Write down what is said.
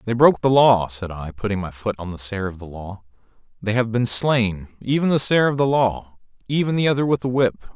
"They broke the law," said I, putting my foot on the stair of the law. "They have been slain, even the stair of the law, even the other with the whip.